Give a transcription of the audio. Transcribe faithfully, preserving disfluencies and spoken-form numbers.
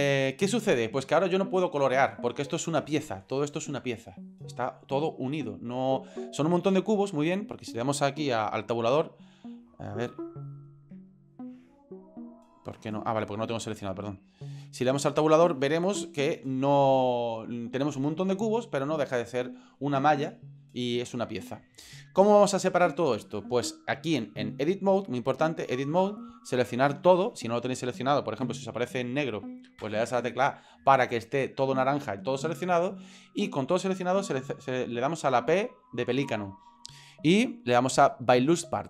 Eh, ¿Qué sucede? Pues que ahora yo no puedo colorear, porque esto es una pieza, todo esto es una pieza. Está todo unido. No... Son un montón de cubos, muy bien, porque si le damos aquí a, al tabulador... A ver... ¿Por qué no? Ah, vale, porque no lo tengo seleccionado, perdón. Si le damos al tabulador, veremos que no... Tenemos un montón de cubos, pero no deja de ser una malla y es una pieza. ¿Cómo vamos a separar todo esto? Pues aquí en, en Edit Mode, muy importante, Edit Mode, seleccionar todo. Si no lo tenéis seleccionado, por ejemplo, si os aparece en negro, pues le das a la tecla A para que esté todo naranja y todo seleccionado. Y con todo seleccionado se le, se le damos a la P de pelícano. Y le damos a By Loose Part.